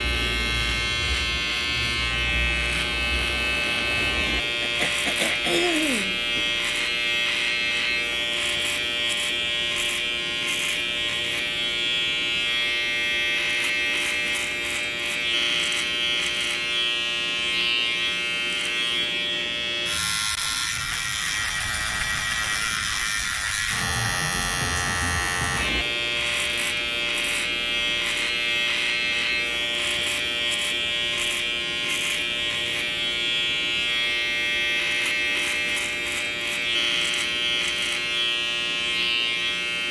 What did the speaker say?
(no speech)